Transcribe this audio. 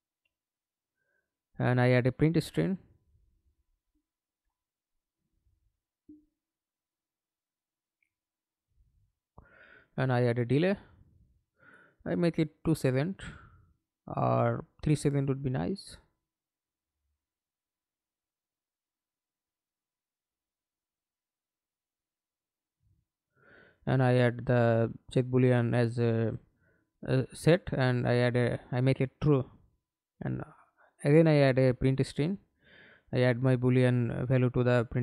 and I add a print string. And I add a delay. I make it 2 seconds or 3 seconds would be nice. And I add the check boolean as a set, and I make it true, and again I add a print string. I add my boolean value to the print